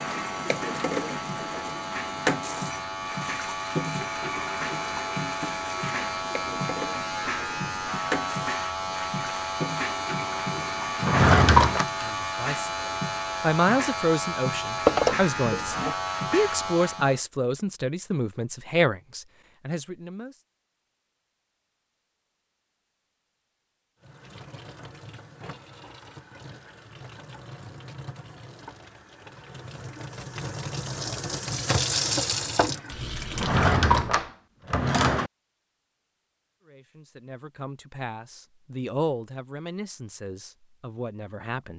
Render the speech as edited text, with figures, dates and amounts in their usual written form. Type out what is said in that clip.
By Miles of Frozen Ocean, I was going to say. He explores ice flows and studies the movements of herrings, and has written a most... that never come to pass. The old have reminiscences of what never happened.